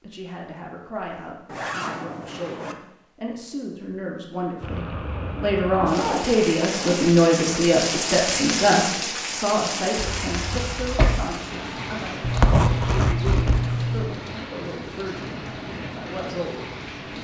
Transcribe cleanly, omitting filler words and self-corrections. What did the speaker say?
that she had to have her cry out in the room shoulder, and it soothed her nerves wonderfully. Later on, Octavia, slipping noiselessly up the steps in the dusk, saw a sight and took her astonishment about it.